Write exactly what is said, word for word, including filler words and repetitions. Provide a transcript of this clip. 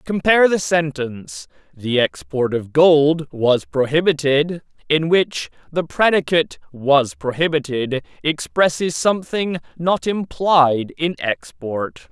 Compare the sentence, "The export of gold was prohibited," in which the predicate "was prohibited" expresses something not implied in export.